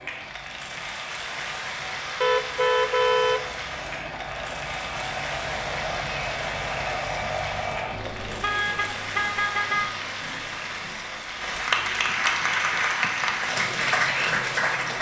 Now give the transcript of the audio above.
(no speech)